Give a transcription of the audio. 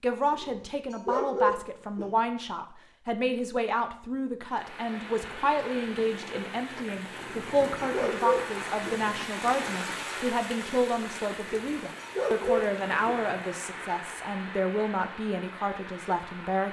Gavroche had taken a bottle basket from the wine shop, had made his way out through the cut, and was quietly engaged in emptying the full cartridge boxes of the National Guardsmen who had been killed on the slope of the Riva. A quarter of an hour of this success, and there will not be any cartridges left in the barricade.